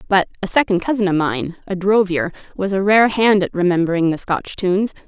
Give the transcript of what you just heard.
But a second cousin of mine, a drovier, was a rare hand at remembering the Scotch tunes,